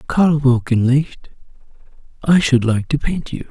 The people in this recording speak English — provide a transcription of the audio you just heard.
Karl Wolkenlicht, I should like to paint you.